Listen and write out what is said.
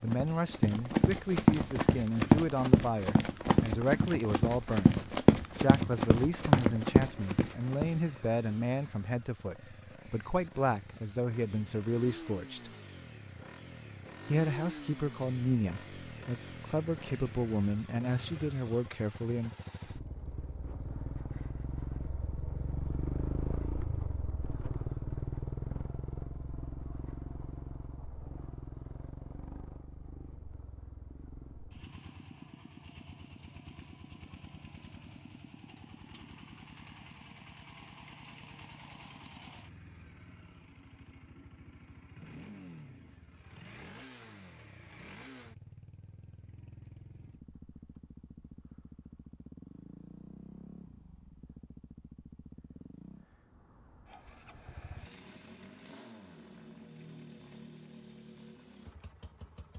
The men rushed in, quickly seized the skin and threw it on the fire, and directly it was all burnt. Jack was released from his enchantment, and lay in his bed a man from head to foot, but quite black, as though he had been severely scorched. He had a housekeeper called Nina, a clever, capable woman, and as she did her work carefully and